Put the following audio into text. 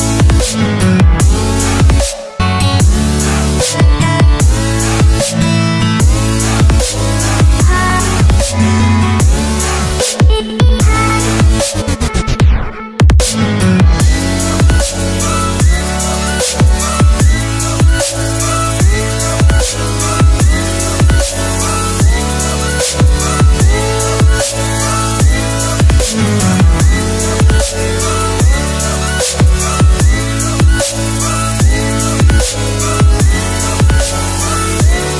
(no speech)